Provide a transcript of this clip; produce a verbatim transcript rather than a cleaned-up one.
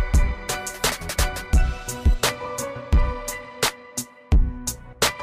(no speech)